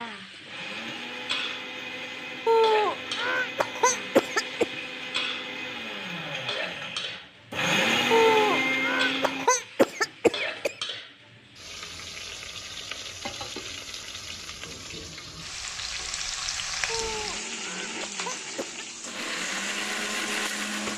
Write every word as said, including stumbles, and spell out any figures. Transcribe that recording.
(no speech)